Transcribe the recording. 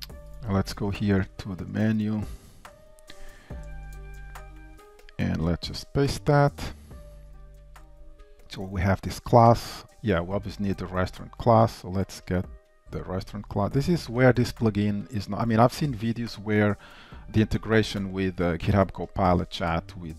Let's go here to the menu and let's just paste that. So we have this class. Yeah, we obviously need the restaurant class. So let's get the restaurant class. This is where this plugin is not. I mean, I've seen videos where the integration with GitHub Copilot chat with